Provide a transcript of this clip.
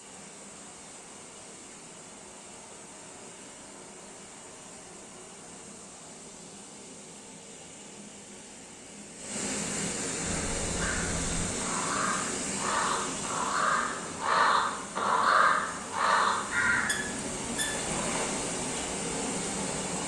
(no speech)